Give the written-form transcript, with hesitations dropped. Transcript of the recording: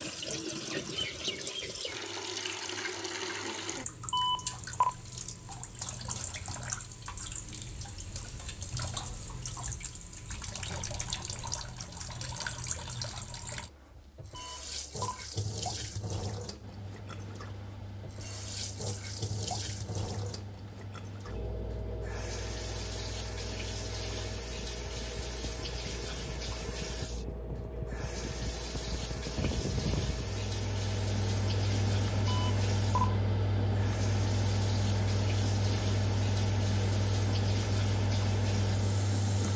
(no speech)